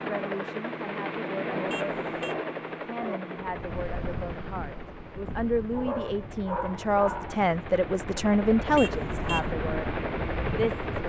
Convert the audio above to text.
Revolution had had the word on the book. Cannon had had the word under Bonaparte. It was under Louis XVIII and Charles X that it was the turn of intelligence to have the word. This is